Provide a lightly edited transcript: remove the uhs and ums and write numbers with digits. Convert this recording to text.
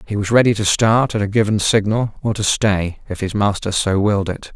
He was ready to start at a given signal, or to stay if his master so willed it.